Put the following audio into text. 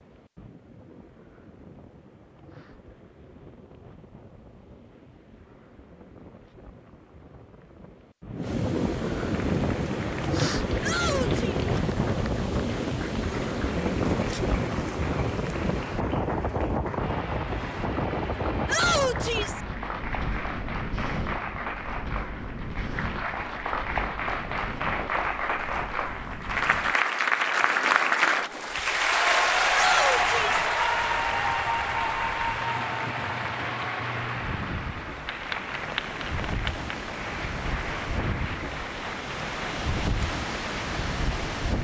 (no speech)